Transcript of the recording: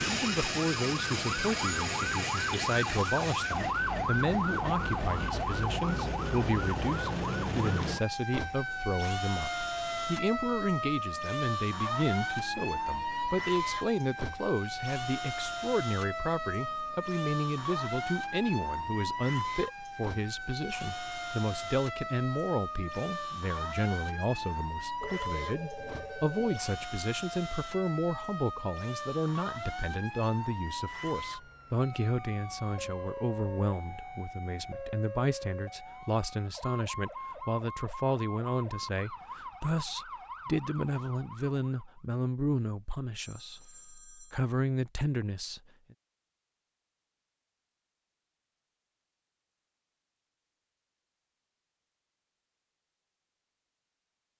Even before those who support these institutions decide to abolish them, the men who occupy these positions will be reduced to the necessity of throwing them up. The emperor engages them and they begin to sew at them, but they explain that the clothes have the extraordinary property of remaining invisible to anyone who is unfit for his position. The most delicate and moral people, they are generally also the most cultivated, avoid such positions and prefer more humble callings that are not dependent on the use of force. Don Quixote and Sancho were overwhelmed with amazement, and the bystanders lost in astonishment, while the Trifaldi went on to say, "Thus did the benevolent villain Malambruno punish us, covering the tenderness